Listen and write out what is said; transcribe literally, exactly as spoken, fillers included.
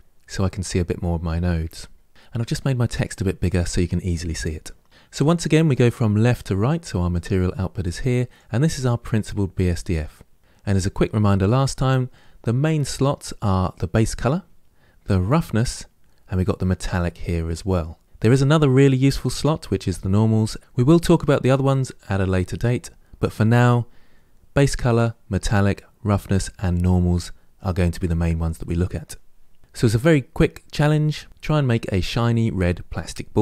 so I can see a bit more of my nodes. And I've just made my text a bit bigger so you can easily see it. So once again, we go from left to right, so our material output is here, and this is our principled B S D F. And as a quick reminder last time, the main slots are the base color, the roughness, and we've got the metallic here as well. There is another really useful slot, which is the normals. We will talk about the other ones at a later date, but for now, base color, metallic, roughness, and normals are going to be the main ones that we look at. So it's a very quick challenge. Try and make a shiny red plastic ball.